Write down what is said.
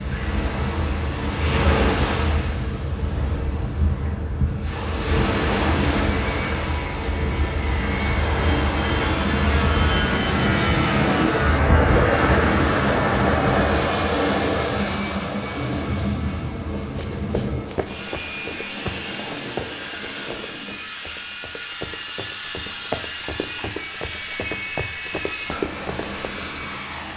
(no speech)